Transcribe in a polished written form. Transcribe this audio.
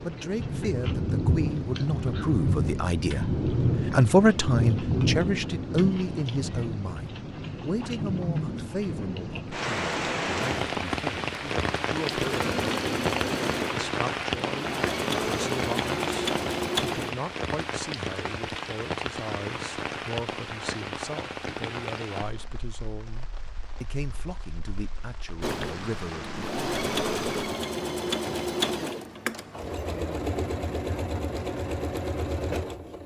But Drake feared that the Queen would not approve of the idea, and for a time cherished it only in his own mind, waiting a more favourable not quite see Harry with Clarence's eyes, nor could he see himself with any other eyes but his own. They came flocking to the Acheron River of